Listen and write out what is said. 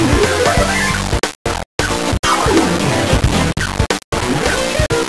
(no speech)